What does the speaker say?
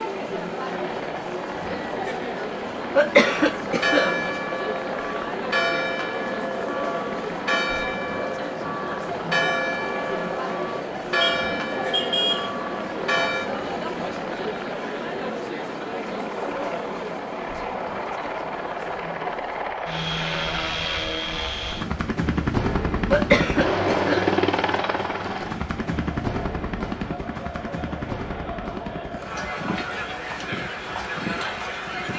(no speech)